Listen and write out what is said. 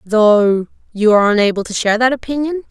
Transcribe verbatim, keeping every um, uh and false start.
Though you are unable to share that opinion,